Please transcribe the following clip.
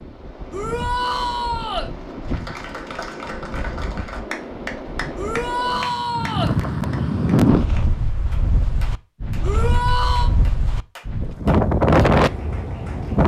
(no speech)